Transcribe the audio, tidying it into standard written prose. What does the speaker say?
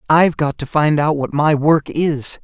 I've got to find out what my work is.